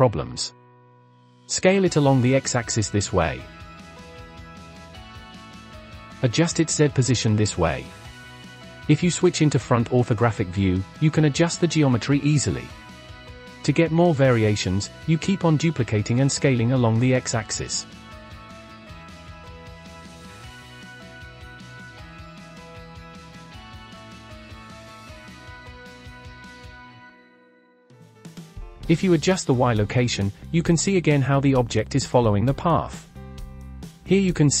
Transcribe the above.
problems. Scale it along the x-axis this way. Adjust its Z position this way. If you switch into front orthographic view, you can adjust the geometry easily. To get more variations, you keep on duplicating and scaling along the x-axis. If you adjust the Y location, you can see again how the object is following the path. Here you can